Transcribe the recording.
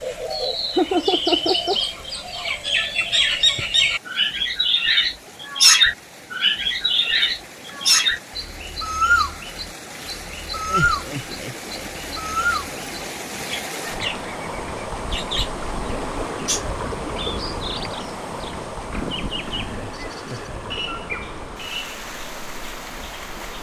(no speech)